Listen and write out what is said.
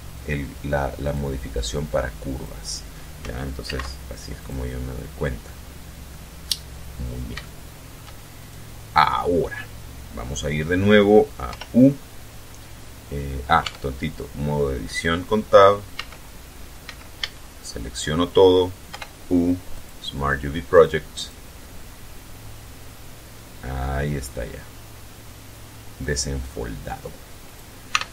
la modificación para curvas. ¿Ya? Entonces así es como yo me doy cuenta. Muy bien. Ahora vamos a ir de nuevo a U. Tontito, modo de edición con Tab. Selecciono todo. U, Smart UV Project. Ahí está ya. Desenfoldado.